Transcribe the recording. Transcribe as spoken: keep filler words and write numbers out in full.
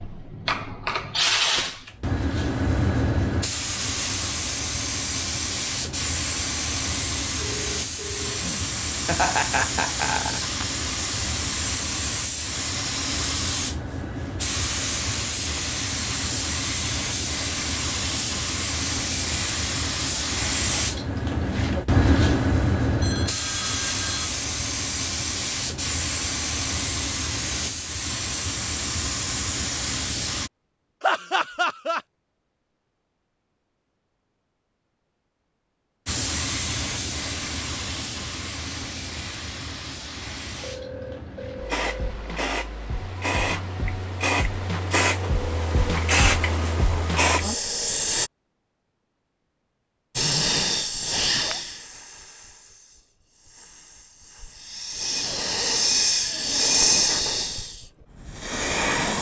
(no speech)